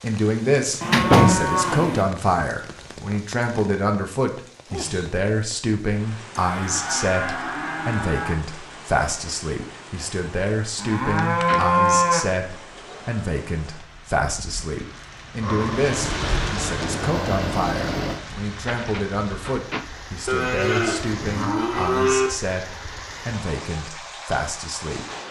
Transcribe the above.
In doing this, he set his coat on fire. When he trampled it underfoot, he stood there, stooping, eyes set and vacant, fast asleep. He stood there, stooping, eyes set and vacant, fast asleep. In doing this, he set his coat on fire. When he trampled it underfoot, he stood there, stooping, eyes set and vacant, fast asleep.